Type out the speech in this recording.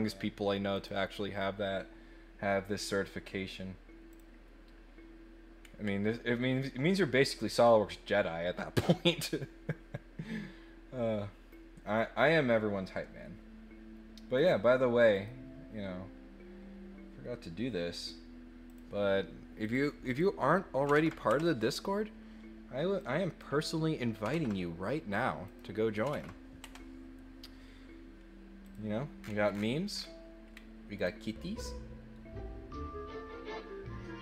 youngest people I know to actually have this certification. I mean, it means you're basically SolidWorks Jedi at that point. I am everyone's hype man. But yeah, by the way, you know, forgot to do this, but if you aren't already part of the Discord, I am personally inviting you right now to go join. You know, we got memes, we got kitties.